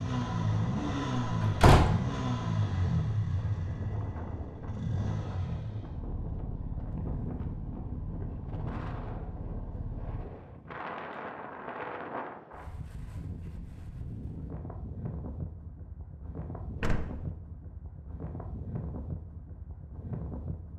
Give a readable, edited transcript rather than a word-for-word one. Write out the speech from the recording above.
(no speech)